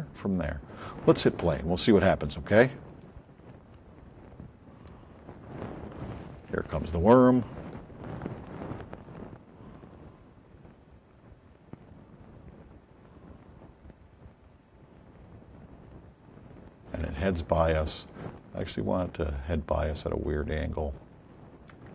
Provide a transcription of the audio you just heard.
from there. Let's hit play and we'll see what happens, okay? Here comes the worm. And it heads by us. I actually want it to head by us at a weird angle.